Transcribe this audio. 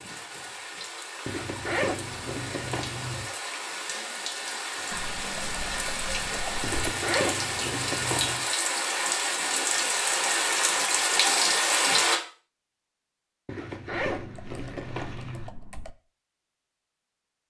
(no speech)